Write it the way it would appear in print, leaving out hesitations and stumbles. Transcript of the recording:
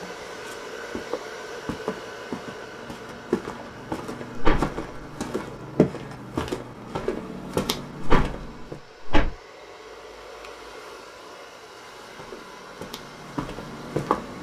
(no speech)